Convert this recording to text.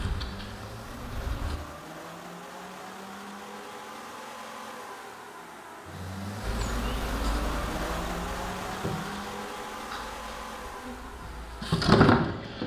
(no speech)